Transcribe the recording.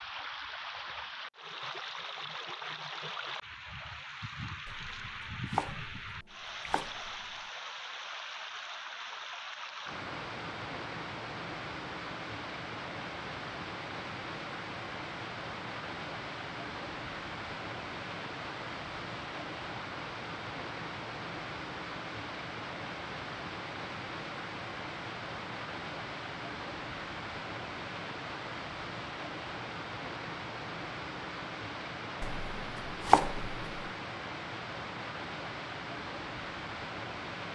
(no speech)